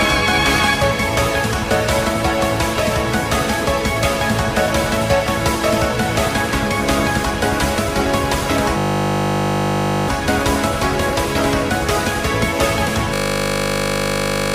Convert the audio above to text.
(no speech)